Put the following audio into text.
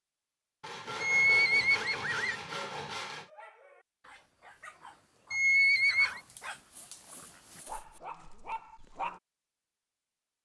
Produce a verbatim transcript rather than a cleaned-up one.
(no speech)